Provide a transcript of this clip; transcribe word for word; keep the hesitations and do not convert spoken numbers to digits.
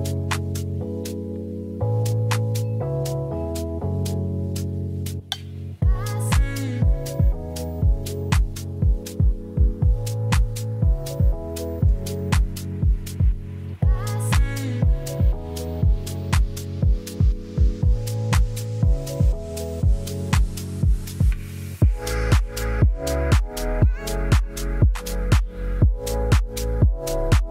(no speech)